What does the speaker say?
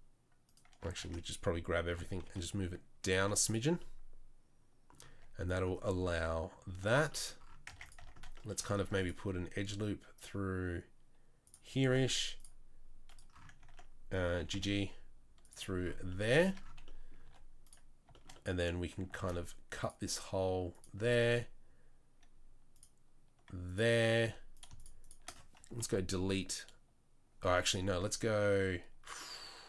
Actually, we just probably grab everything and just move it down a smidgen. And that'll allow that. Let's kind of maybe put an edge loop through here-ish. GG through there. And then we can kind of cut this hole there. There. Let's go delete. Oh, actually, no, let's go.